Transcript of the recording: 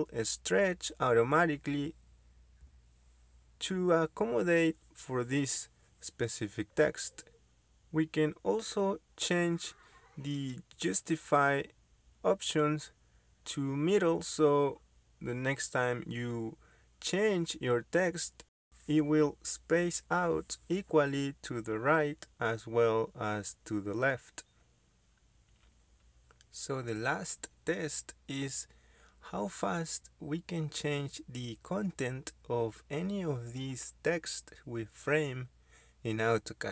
stretch automatically to accommodate for this specific text. We can also change the justify options to middle, so the next time you change your text, it will space out equally to the right as well as to the left. So the last test is how fast we can change the content of any of these text we frame in AutoCAD.